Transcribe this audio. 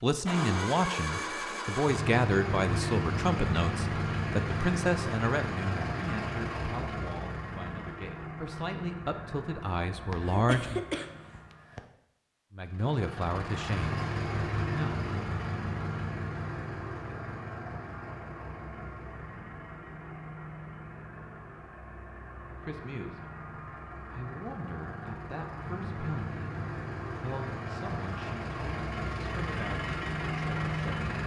Listening and watching, the boys gathered by the silver trumpet notes that the princess and her retinue had re-entered the outer wall by another gate. Her slightly up-tilted eyes were large magnolia flower to shame. No. Chris mused. I wonder if that first penalty held someone she told about.